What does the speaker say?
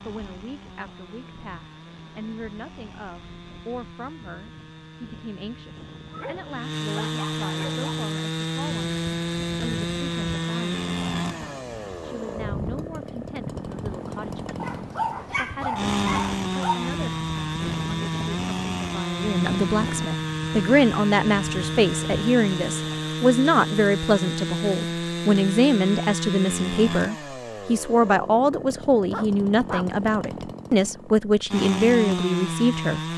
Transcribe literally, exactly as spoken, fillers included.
But when a week after week passed, and he heard nothing of or from her, he became anxious, and at last lowered his pride so far as to fall on her under the pretense of buying her. She was now no more content with her little cottage peace, but had an another on which to accompany the violin of the blacksmith. The grin on that master's face at hearing this was not very pleasant to behold. When examined as to the missing paper, he swore by all that was holy he knew nothing about it, with which he invariably received her.